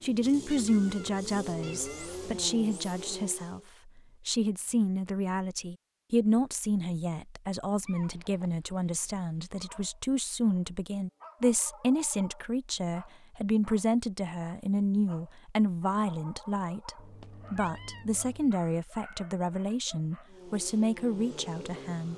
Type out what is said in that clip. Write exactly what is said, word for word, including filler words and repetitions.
She didn't presume to judge others, but she had judged herself. She had seen the reality. He had not seen her yet, as Osmond had given her to understand that it was too soon to begin. This innocent creature had been presented to her in a new and violent light. But the secondary effect of the revelation was to make her reach out a hand.